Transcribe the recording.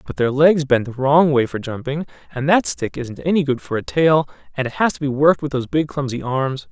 but their legs bend the wrong way for jumping, and that stick isn't any good for a tail, and it has to be worked with those big clumsy arms.